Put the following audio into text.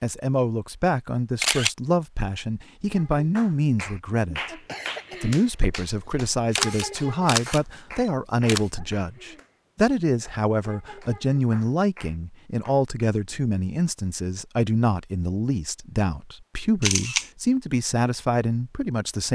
As Mo looks back on this first love passion, he can by no means regret it. The newspapers have criticized it as too high, but they are unable to judge. That it is, however, a genuine liking in altogether too many instances, I do not in the least doubt. Puberty seemed to be satisfied in pretty much the same